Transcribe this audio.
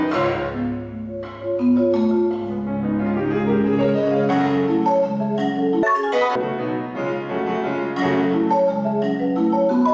(no speech)